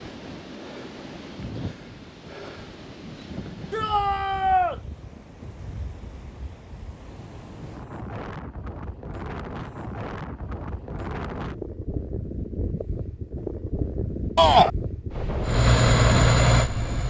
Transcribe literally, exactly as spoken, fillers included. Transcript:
Oh!